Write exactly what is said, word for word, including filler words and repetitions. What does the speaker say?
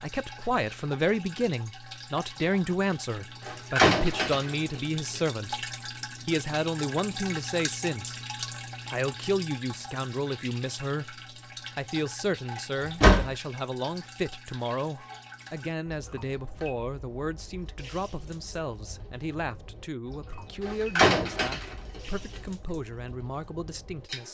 I kept quiet from the very beginning, not daring to answer, but he pitched on me to be his servant. He has had only one thing to say since. 'I'll kill you, you scoundrel, if you miss her.' I feel certain, sir, that I shall have a long fit tomorrow." Again, as the day before, the words seemed to drop of themselves, and he laughed, too, a peculiar devil's laugh, perfect composure and remarkable distinctness.